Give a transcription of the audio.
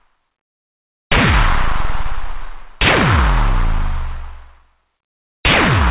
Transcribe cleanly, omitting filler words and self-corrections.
(no speech)